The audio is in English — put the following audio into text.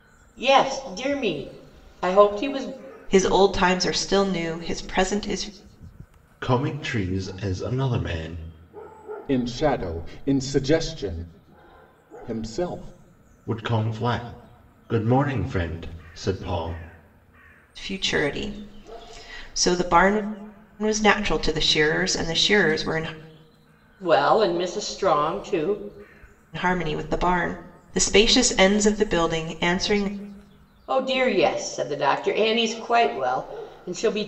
Yes, dear me. I hoped he was. His old times are still new, his present is. Combing trees as another man. In shadow, in suggestion, himself. Would comb flat. Good morning, friend, said Paul. Futurity. So the barn was natural to the shearers, and the shearers were in. Well, and Mrs. Strong, too. In harmony with the barn. The spacious ends of the building answering. Oh dear, yes, said the doctor. Annie's quite well, and she'll be